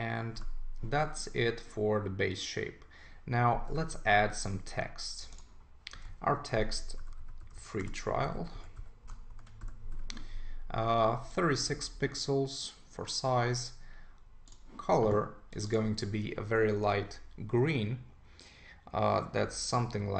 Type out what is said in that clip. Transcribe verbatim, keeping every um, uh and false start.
And that's it for the base shape. Now let's add some text. Our text, free trial, uh, thirty-six pixels for size. Color is going to be a very light green. Uh, that's something